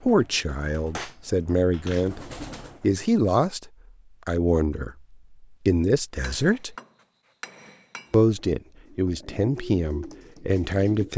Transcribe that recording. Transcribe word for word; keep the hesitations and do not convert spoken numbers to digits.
"Poor child," said Mary Grant. "Is he lost, I wonder, in this desert?" Closed in. It was ten p.m. and time to think.